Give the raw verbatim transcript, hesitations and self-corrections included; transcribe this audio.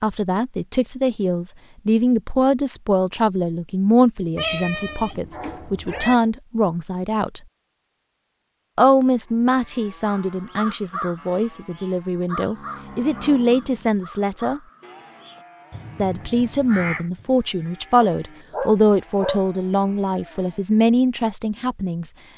After that, they took to their heels, leaving the poor, despoiled traveller looking mournfully at his empty pockets, which were turned wrong side out. "Oh, Miss Mattie," sounded an anxious little voice at the delivery window. "Is it too late to send this letter?" That had pleased him more than the fortune which followed, although it foretold a long life full of his many interesting happenings